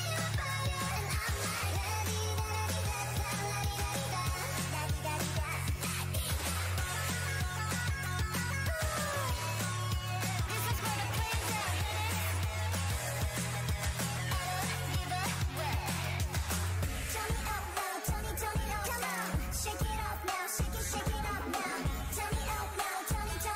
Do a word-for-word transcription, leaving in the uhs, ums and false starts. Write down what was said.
(no speech)